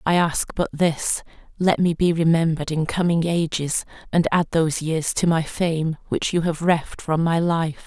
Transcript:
I ask but this, let me be remembered in coming ages, and add those years to my fame which you have reft from my life.